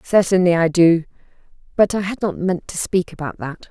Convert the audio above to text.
Certainly I do, but I had not meant to speak about that.